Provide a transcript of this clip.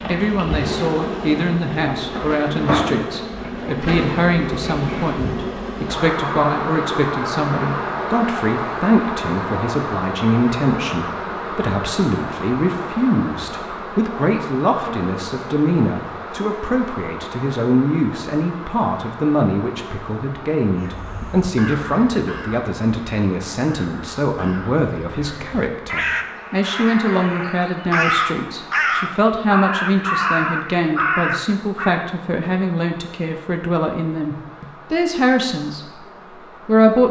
Everyone they saw, either in the house or out in the streets, appeared hurrying to some appointment, expected by or expecting somebody. Godfrey thanked him for his obliging intention, but absolutely refused, with great loftiness of demeanour, to appropriate to his own use any part of the money which Pickle had gained, and seemed affronted at the other's entertaining a sentiment so unworthy of his character. As she went along the crowded narrow streets, she felt how much of interest they had gained by the simple fact of her having learnt to care for a dweller in them. "There's Harrison's, where I bought